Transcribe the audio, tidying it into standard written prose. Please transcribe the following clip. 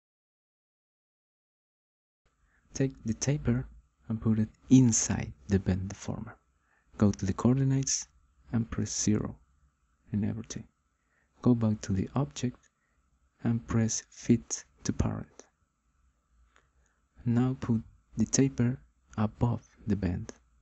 Take the taper and put it inside the bend deformer. Go to the coordinates and press 0 in everything. Go back to the object and press Fit to Parent. Now put the taper above the bend